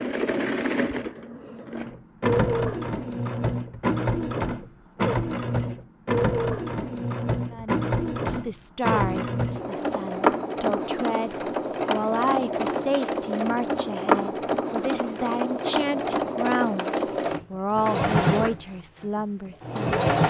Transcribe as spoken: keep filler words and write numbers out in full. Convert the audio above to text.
To the stars and to the sun don't tread, while I for safety march ahead, for this is that enchanted ground where all who loiter slumber sound.